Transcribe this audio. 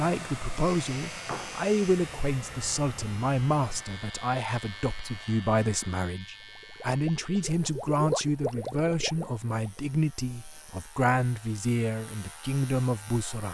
like the proposal, I will acquaint the Sultan, my master, that I have adopted you by this marriage, and entreat him to grant you the reversion of my dignity of Grand Vizier in the kingdom of Bussorah.